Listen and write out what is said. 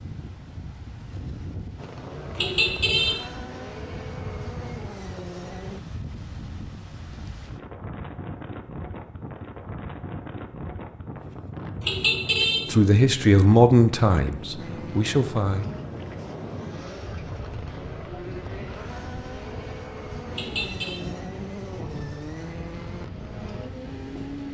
Through the history of modern times, we shall find